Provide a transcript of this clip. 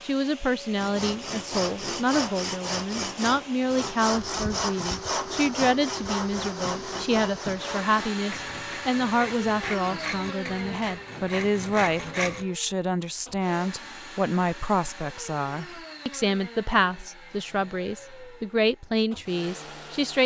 She was a personality, a soul, not a vulgar woman, not merely callous or greedy. She dreaded to be miserable. She had a thirst for happiness, and the heart was after all stronger than the head. But it is right that you should understand what my prospects are. She examined the paths, the shrubberies, the great plane trees. She straightened